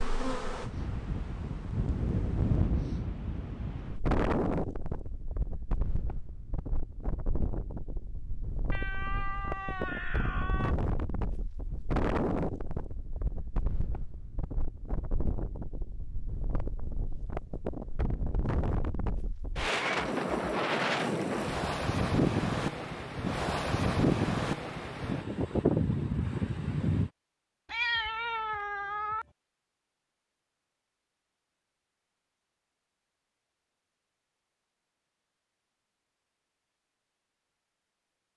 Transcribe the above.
(no speech)